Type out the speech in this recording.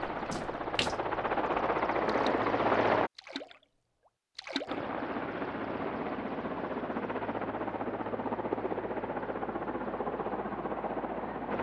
(no speech)